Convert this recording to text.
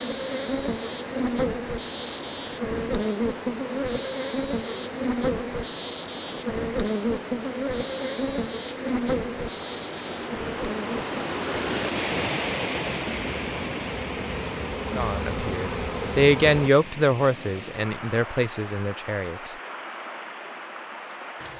Dawn appeared. They again yoked their horses and their places in their chariot.